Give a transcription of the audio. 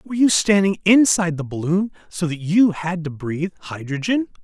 Were you standing inside the balloon so that you had to breathe hydrogen?